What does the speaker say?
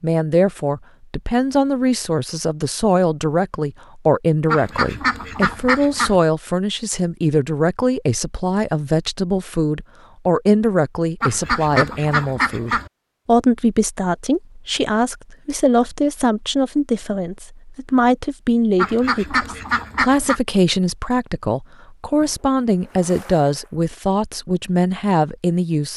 Man, therefore, depends on the resources of the soil directly or indirectly. A fertile soil furnishes him either directly a supply of vegetable food or indirectly a supply of animal food. Oughtn't we be starting? She asked, with a lofty assumption of indifference that might have been Lady Ulrica's. Classification is practical, corresponding as it does with thoughts which men have in the use